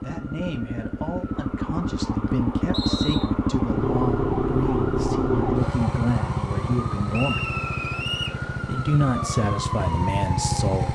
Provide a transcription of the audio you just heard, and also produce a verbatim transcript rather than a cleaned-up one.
That name had all unconsciously been kept sacred to the long, green, seed-looking glen where he had been born. They do not satisfy the man's soul